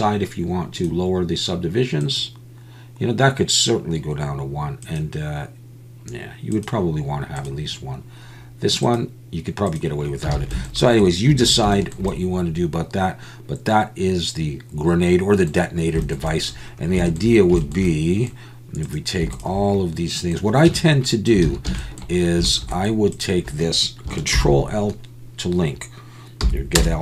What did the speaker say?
decide if you want to lower the subdivisions. You know, that could certainly go down to 1, and yeah, you would probably want to have at least 1. This one, you could probably get away without it. So anyways, you decide what you want to do about that, but that is the grenade or the detonator device. And the idea would be, if we take all of these things, what I tend to do is I would take this, Control L to link. You get L